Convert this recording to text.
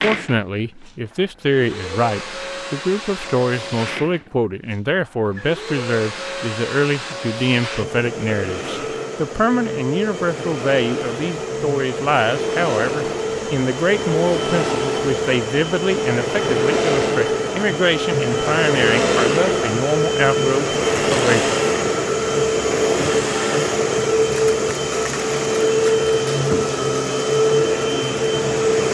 Fortunately, if this theory is right, the group of stories most fully quoted and therefore best preserved is the early Judean prophetic narratives. The permanent and universal value of these stories lies, however, in the great moral principles which they vividly and effectively illustrate. Immigration and pioneering are thus a normal outgrowth of racism.